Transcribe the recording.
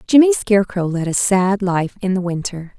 Jimmy Scarecrow led a sad life in the winter.